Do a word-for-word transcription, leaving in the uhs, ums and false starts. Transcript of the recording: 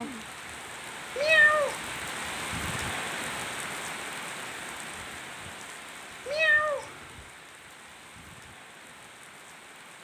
(no speech)